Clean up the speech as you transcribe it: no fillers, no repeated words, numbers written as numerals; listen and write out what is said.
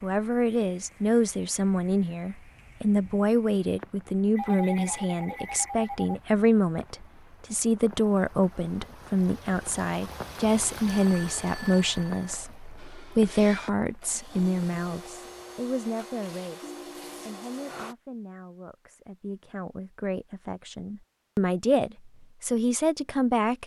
Whoever it is knows there's someone in here. And the boy waited with the new broom in his hand, expecting every moment to see the door opened from the outside. Jess and Henry sat motionless, with their hearts in their mouths. It was never a race, and Henry often now looks at the account with great affection. I did, so he said to come back